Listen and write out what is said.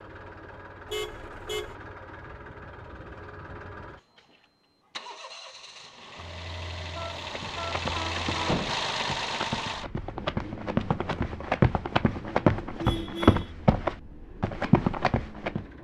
(no speech)